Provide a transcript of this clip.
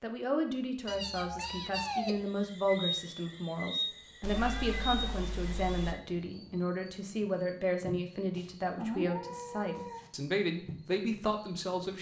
that we owe a duty to ourselves is confessed even in the most vulgar system of morals, and it must be of consequence to examine that duty, in order to see whether it bears any affinity to that which we owe to society. Invaded, they bethought themselves of